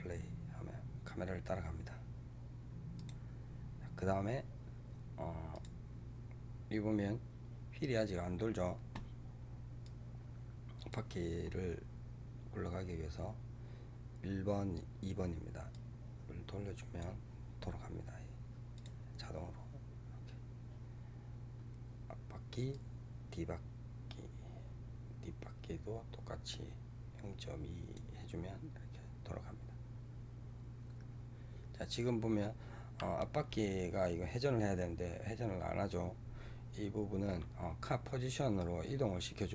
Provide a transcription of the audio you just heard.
플레이 하면 카메라를 따라갑니다. 그 다음에 이 보면 휠이 아직 안 돌죠. 바퀴를 굴러가기 위해서 1번, 2번입니다. 이걸 돌려주면 돌아갑니다. 자동으로 이렇게. 앞바퀴, 뒷바퀴, 뒷바퀴도 똑같이 0.2 해주면 이렇게 돌아갑니다. 자, 지금 보면 앞바퀴가 이거 회전을 해야 되는데 회전을 안 하죠. 이 부분은 카 포지션으로 이동을 시켜줍니다.